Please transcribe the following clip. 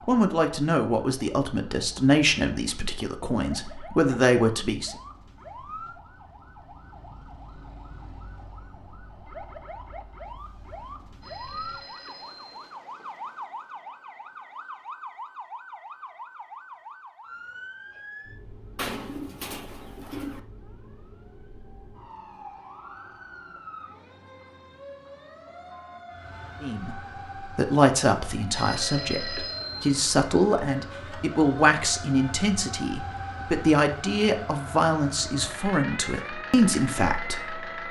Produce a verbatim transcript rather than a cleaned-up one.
One would like to know what was the ultimate destination of these particular coins, whether they were to be... that lights up the entire subject. It is subtle and it will wax in intensity, but the idea of violence is foreign to it. It means, in fact,